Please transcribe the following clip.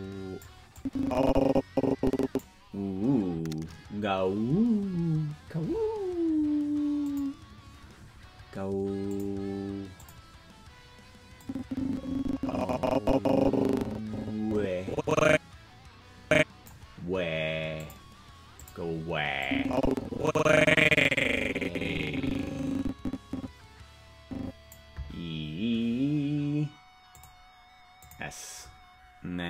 Gau. Go away. E. S. Nah.